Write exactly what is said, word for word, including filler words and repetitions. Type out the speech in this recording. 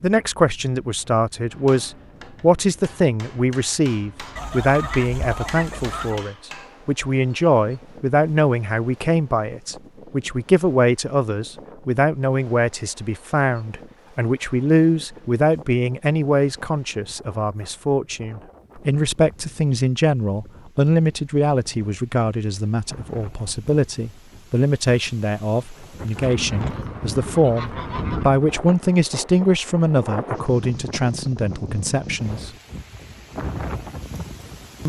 The next question that was started was, what is the thing we receive without being ever thankful for it, which we enjoy without knowing how we came by it, which we give away to others without knowing where it is to be found, and which we lose without being anyways conscious of our misfortune? In respect to things in general, unlimited reality was regarded as the matter of all possibility, the limitation thereof, negation, as the form by which one thing is distinguished from another according to transcendental conceptions.